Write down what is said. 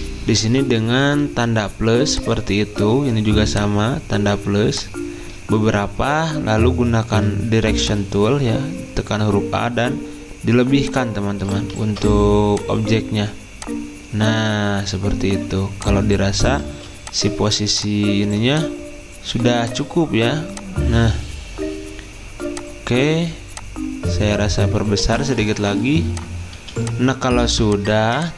Di sini dengan tanda plus seperti itu, ini juga sama tanda plus beberapa, lalu gunakan direction tool ya, tekan huruf A dan dilebihkan teman-teman untuk objeknya. Nah seperti itu. Kalau dirasa si posisi ininya sudah cukup ya. Nah oke, saya rasa perbesar sedikit lagi. Nah kalau sudah